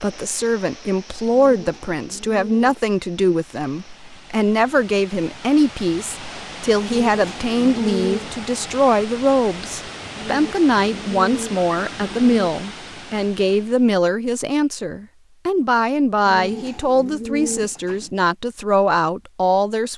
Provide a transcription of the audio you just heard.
But the servant implored the prince to have nothing to do with them, and never gave him any peace till he had obtained leave to destroy the robes. Spent the night once more at the mill, and gave the miller his answer. And by he told the 3 sisters not to throw out all their